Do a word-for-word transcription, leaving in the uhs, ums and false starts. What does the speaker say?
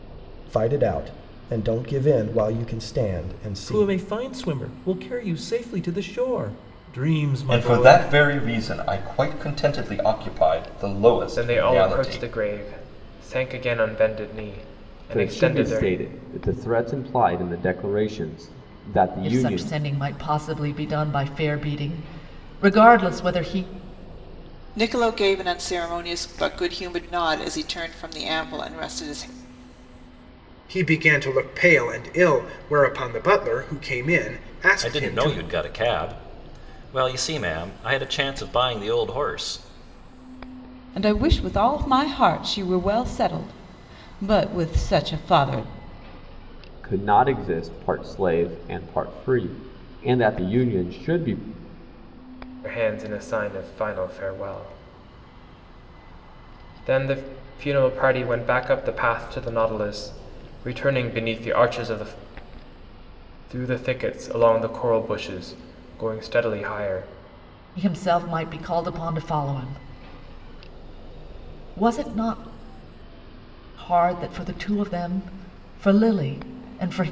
Fight it out, and don't give in while you can stand and see. Who am a fine swimmer will carry you safely to the shore. Dreams, my boy. And for that very reason, I quite contentedly occupied the lowest Then they all reality. Approached the grave, sank again on bended knee, and it extended their... stated that the threats implied in the declarations that the if Union... If such sending might possibly be done by fair beating, regardless whether he... Niccolo gave an unceremonious but good-humored nod as he turned from the anvil and rested his hand. He began to look pale and ill, whereupon the butler, who came in, asked him I didn't know to... you'd got a cab. Well, you see, ma'am, I had a chance of buying the old horse. And I wish with all of my heart she were well settled. But with such a father... could not exist part slave and part free, and that the Union should be... their hands in a sign of final farewell. Then the funeral party went back up the path to the Nautilus, returning beneath the arches of the... through the thickets along the coral bushes, going steadily higher. He himself might be called upon to follow him. Was it not hard that for the two of them, for Lily and for